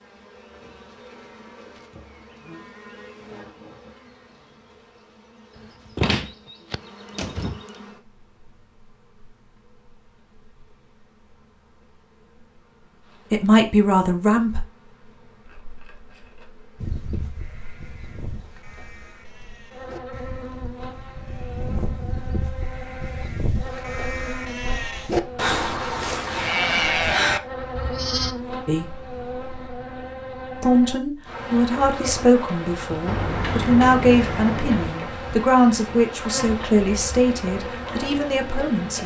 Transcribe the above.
It might be rather rampant. Thornton, who had hardly spoken before, but who now gave an opinion, the grounds of which were so clearly stated that even the opponents